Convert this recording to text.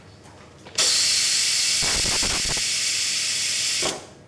(no speech)